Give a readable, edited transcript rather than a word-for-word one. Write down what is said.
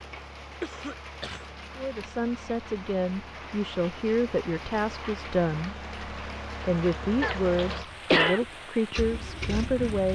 Before the sun sets again, you shall hear that your task is done. And with these words, the little creature scampered away